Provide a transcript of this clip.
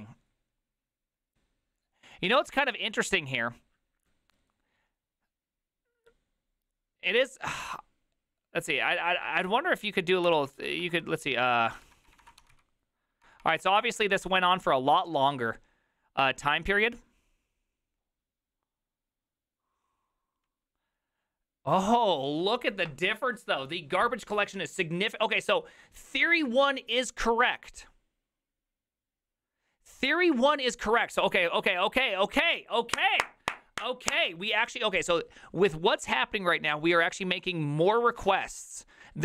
You know what's kind of interesting here? It is... let's see. I'd wonder if you could do a little... You could... Let's see. All right, so obviously this went on for a lot longer time period. Oh, look at the difference, though. The garbage collection is significant. Okay, so Theory 1 is correct. Theory 1 is correct. So, okay. We actually, okay, so with what's happening right now, we are actually making more requests